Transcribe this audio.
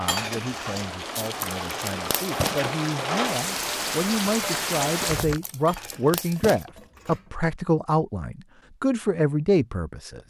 what he claims is ultimate or final season. But he had what you might describe as a rough working draft, a practical outline, good for everyday purposes.